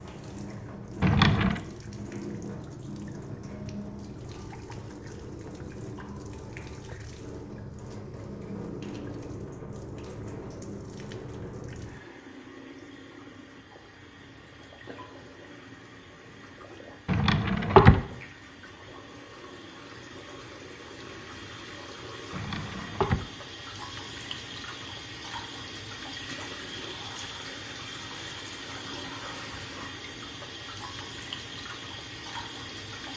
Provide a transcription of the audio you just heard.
(no speech)